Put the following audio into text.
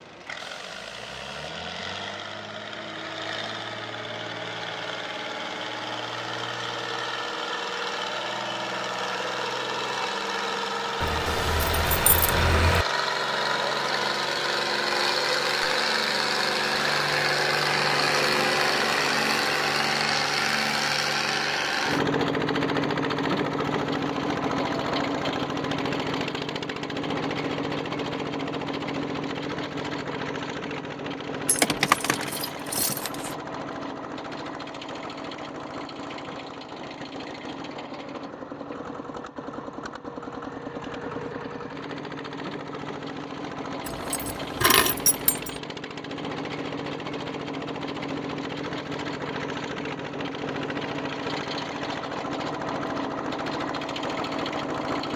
(no speech)